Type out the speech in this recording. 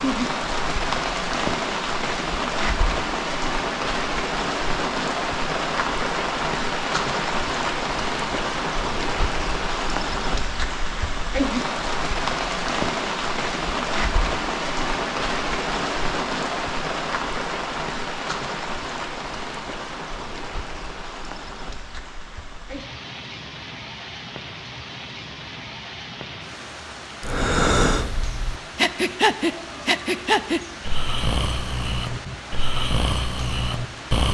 (no speech)